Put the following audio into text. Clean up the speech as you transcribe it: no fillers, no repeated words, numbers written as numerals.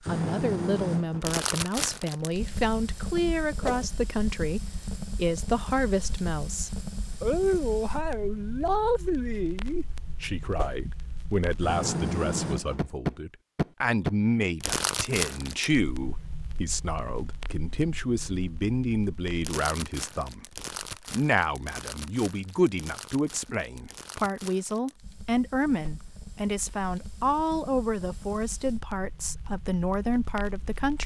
Another little member of the mouse family found clear across the country is the harvest mouse. "Oh, how lovely!" she cried, when at last the dress was unfolded. "And made of tin, too," he snarled, contemptuously bending the blade round his thumb. "Now, madam, you'll be good enough to explain." Part weasel and ermine, and is found all over the forested parts of the northern part of the country.